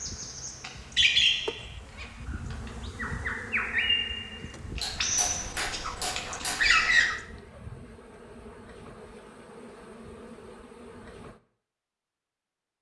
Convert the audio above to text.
(no speech)